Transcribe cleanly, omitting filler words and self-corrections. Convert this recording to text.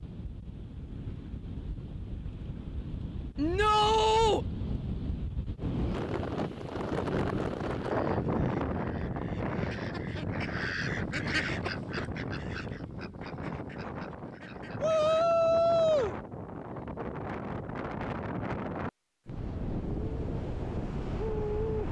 No!